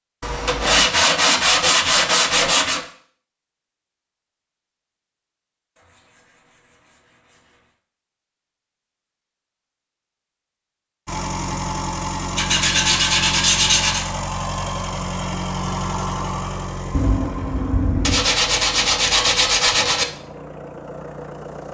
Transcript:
(no speech)